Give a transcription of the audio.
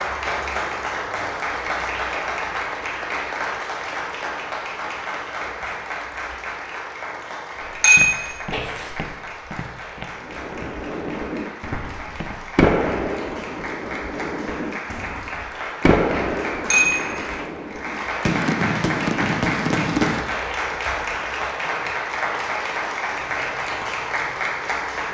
(no speech)